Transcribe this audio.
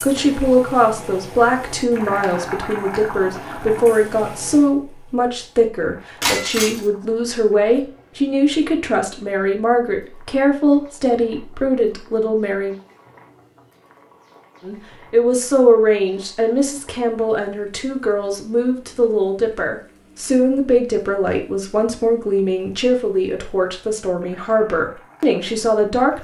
Could she pull across those black 2 miles between the dippers before it got so much thicker that she would lose her way? She knew she could trust Mary Margaret. Careful, steady, prudent little Mary. It was so arranged, and Mrs. Campbell and her 2 girls moved to the Little Dipper. Soon the Big Dipper light was once more gleaming cheerfully athwart the stormy harbor. She saw the dark